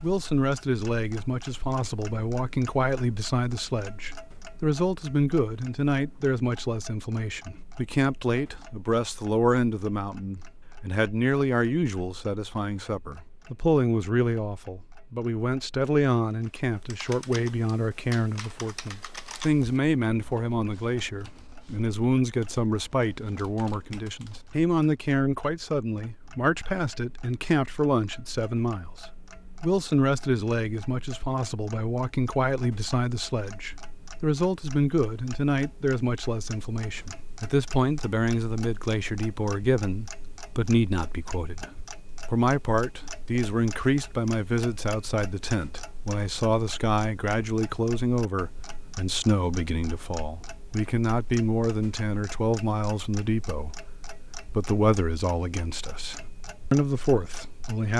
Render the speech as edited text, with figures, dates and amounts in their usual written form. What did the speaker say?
Wilson rested his leg as much as possible by walking quietly beside the sledge. The result has been good, and tonight there is much less inflammation. We camped late, abreast the lower end of the mountain, and had nearly our usual satisfying supper. The pulling was really awful, but we went steadily on and camped a short way beyond our cairn of the 14th. Things may mend for him on the glacier, and his wounds get some respite under warmer conditions. Came on the cairn quite suddenly, marched past it, and camped for lunch at 7 miles. Wilson rested his leg as much as possible by walking quietly beside the sledge. The result has been good, and tonight there is much less inflammation. At this point, the bearings of the mid-glacier depot are given, but need not be quoted. For my part, these were increased by my visits outside the tent, when I saw the sky gradually closing over and snow beginning to fall. We cannot be more than 10 or 12 miles from the depot, but the weather is all against us. Of the 4th, only half